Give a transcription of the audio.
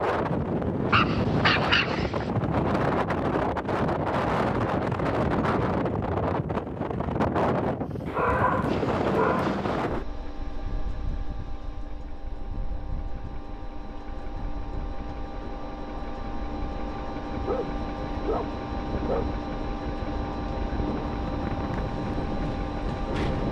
(no speech)